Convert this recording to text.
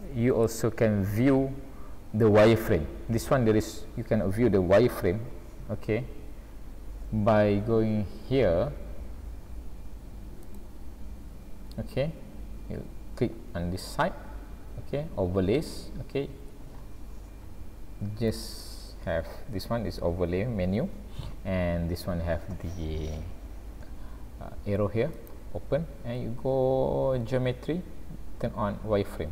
you also can view the wireframe. This one you can view the wireframe, okay, by going here, okay, you click on this side, okay, overlays, okay, just have this one is overlay menu, and this one have the arrow here, open, and you go geometry, turn on wireframe.